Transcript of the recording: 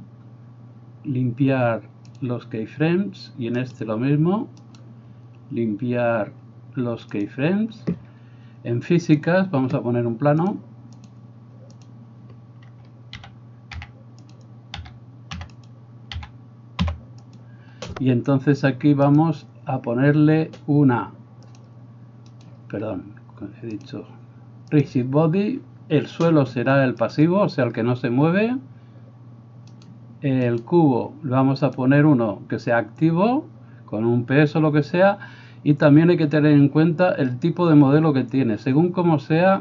limpiar los keyframes, y en este lo mismo, limpiar los keyframes. En físicas vamos a poner un plano, y entonces aquí vamos a ponerle rigid body. El suelo será el pasivo, o sea, el que no se mueve. El cubo le vamos a poner uno que sea activo, con un peso o lo que sea. Y también hay que tener en cuenta el tipo de modelo que tiene. Según como sea,